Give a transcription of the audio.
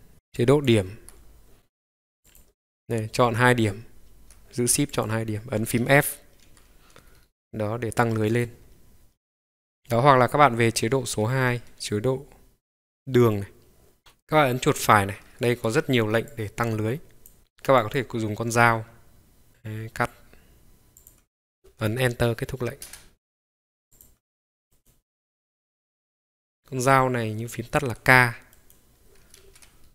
chế độ điểm. Này, chọn 2 điểm. Giữ Shift chọn 2 điểm, ấn phím F. Đó, để tăng lưới lên. Đó, hoặc là các bạn về chế độ số 2, chế độ đường này. Các bạn ấn chuột phải này, đây có rất nhiều lệnh để tăng lưới. Các bạn có thể dùng con dao. Đấy, cắt. Ấn Enter kết thúc lệnh. Con dao này như phím tắt là K.